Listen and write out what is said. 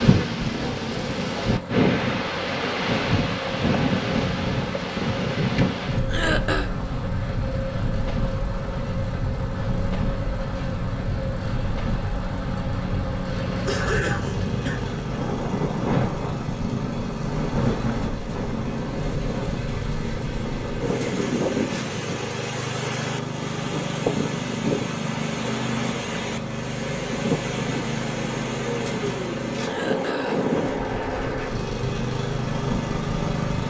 (no speech)